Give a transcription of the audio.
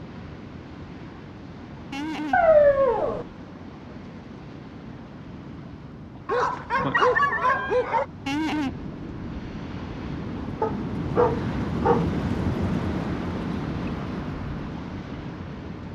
(no speech)